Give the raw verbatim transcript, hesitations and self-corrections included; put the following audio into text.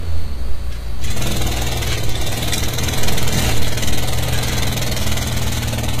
(no speech)